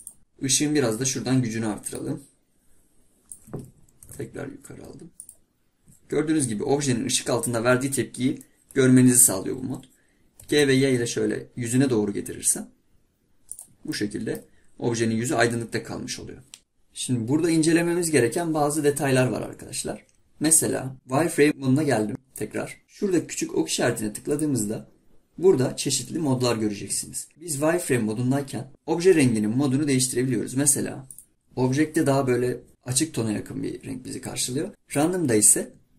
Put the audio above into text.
Işığın biraz da şuradan gücünü artıralım. Tekrar yukarı aldım. Gördüğünüz gibi objenin ışık altında verdiği tepkiyi görmenizi sağlıyor bu mod. G ve Y ile şöyle yüzüne doğru getirirsem bu şekilde objenin yüzü aydınlıkta kalmış oluyor. Şimdi burada incelememiz gereken bazı detaylar var arkadaşlar. Mesela wireframe moduna geldim tekrar. Şurada küçük ok işaretine tıkladığımızda burada çeşitli modlar göreceksiniz. Biz wireframe modundayken obje renginin modunu değiştirebiliyoruz. Mesela objekte daha böyle açık tona yakın bir renk bizi karşılıyor. Random'da ise